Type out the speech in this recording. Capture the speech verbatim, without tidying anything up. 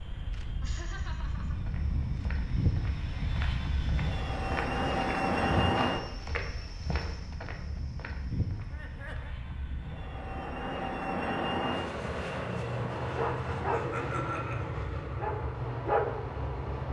(no speech)